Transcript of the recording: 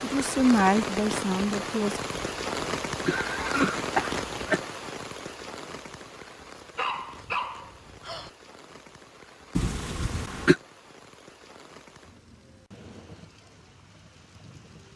It was so nice by sound that he was